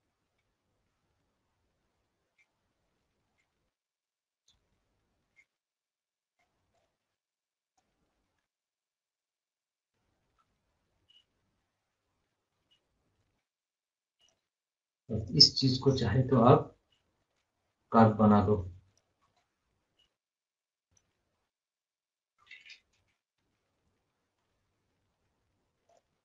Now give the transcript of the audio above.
इस चीज को चाहे तो आप कार्ड बना दो।